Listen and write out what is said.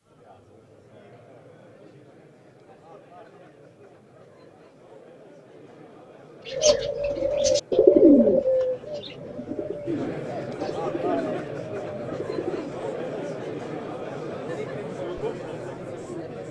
(no speech)